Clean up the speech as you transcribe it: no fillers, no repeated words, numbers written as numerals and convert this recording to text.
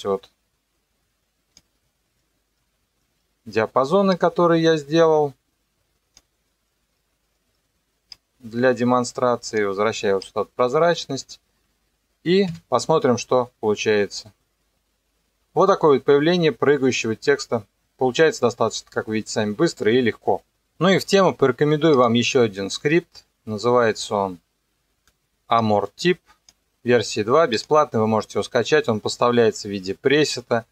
Вот диапазоны, которые я сделал для демонстрации. Возвращаю вот сюда прозрачность и посмотрим, что получается. Вот такое вот появление прыгающего текста. Получается достаточно, как видите сами, быстро и легко. Ну и в тему порекомендую вам еще один скрипт. Называется он AmorType. Версии 2, бесплатный, вы можете его скачать. Он поставляется в виде пресета.